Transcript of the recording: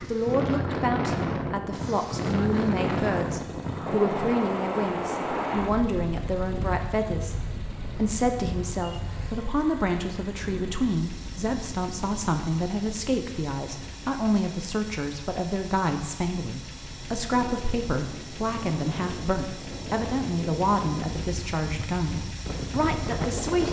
The Lord looked about him at the flocks of newly made birds, who were preening their wings and wondering at their own bright feathers, and said to himself, But upon the branches of a tree between, Zeb Stump saw something that had escaped the eyes, not only of the searchers, but of their guide Spangler. A scrap of paper, blackened and half burnt, evidently the wadding of a discharged gun. Right that the sweet